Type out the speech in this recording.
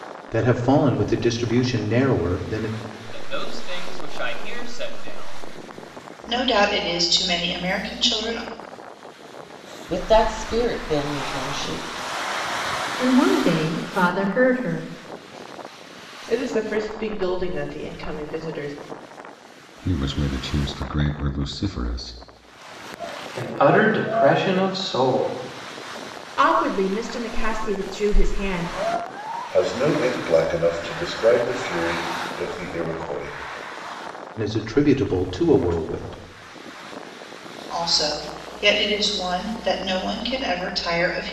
that have fallen with a distribution narrower than those things which I here set down. No doubt it is to many American children. With that spirit, then, we can shoot. And one day, Father heard her. It is the first big building that the incoming visitors. He was where the tears for Grant were vociferous. An utter depression of soul. Awkwardly, Mr. McCaskey withdrew his hand. Has no ink black enough to describe the fury of the Iroquois. And is attributable to a whirlwind. Also, yet it is one that no one can ever tire of